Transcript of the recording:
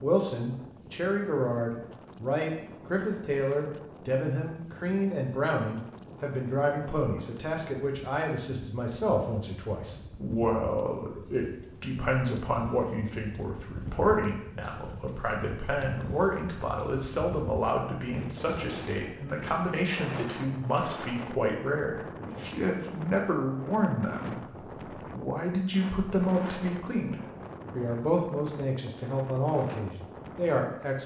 Wilson, Cherry Garrard, Wright, Griffith Taylor, Debenham, Crean, and Browning have been driving ponies, a task at which I have assisted myself once or twice. Well, it depends upon what you think worth reporting. Now, a private pen or ink bottle is seldom allowed to be in such a state, and the combination of the two must be quite rare. If you have never worn them, why did you put them out to be cleaned? We are both most anxious to help on all occasions. They are excellent.